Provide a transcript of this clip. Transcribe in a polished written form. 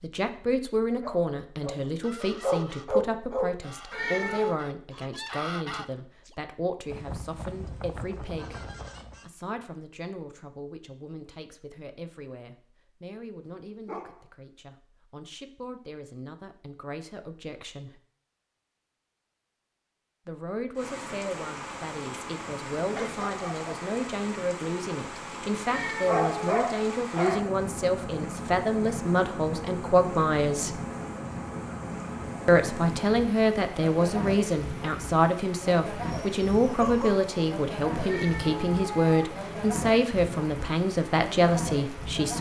The jackbirds were in a corner, and her little feet seemed to put up a protest all their own against going into them that ought to have softened every peg. Aside from the general trouble which a woman takes with her everywhere, Mary would not even look at the creature. On shipboard there is another and greater objection. The road was a fair one, that is, it was well defined and there was no danger of losing it. In fact, there was more danger of losing oneself in its fathomless mudholes and quagmires. Spirits by telling her that there was a reason, outside of himself, which in all probability would help him in keeping his word, and save her from the pangs of that jealousy she